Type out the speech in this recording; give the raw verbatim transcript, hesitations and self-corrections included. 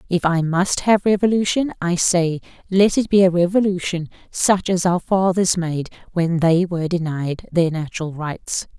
If I must have revolution, I say, let it be a revolution such as our fathers made when they were denied their natural rights.